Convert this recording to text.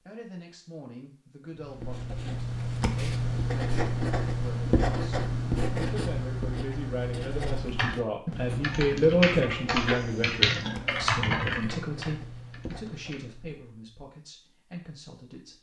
Early the next morning, the good old boss was busy writing another message to drop, and he paid little attention to the young adventurer. Still with antiquity, he took a sheet of paper from his pockets and consulted it.